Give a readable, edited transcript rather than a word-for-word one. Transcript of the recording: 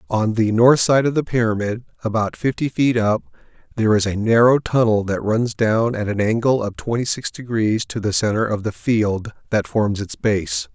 On the north side of the pyramid, about 50 feet up, there is a narrow tunnel that runs down at an angle of 26 degrees to the center of the field that forms its base.